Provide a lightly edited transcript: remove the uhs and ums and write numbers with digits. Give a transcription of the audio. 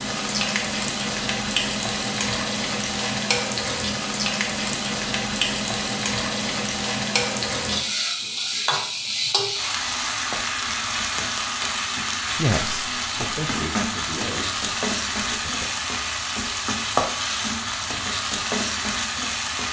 Yes, especially after the roast.